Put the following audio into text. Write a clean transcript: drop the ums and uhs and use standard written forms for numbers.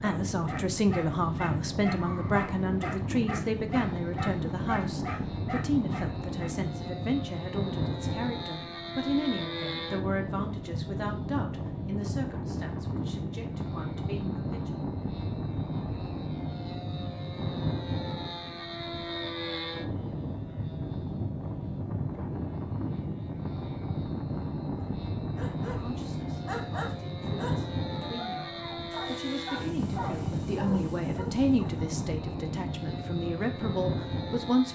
As, after a singular half hour spent among the bracken under the trees, they began their return to the house, Bettina felt that her sense of adventure had altered its character. But in any event there were advantages without doubt in the circumstance which subjected one to being perpetually. Consciousness of the intruder's being between them. But she was beginning to feel that the only way of attaining to this state of detachment from the irreparable was once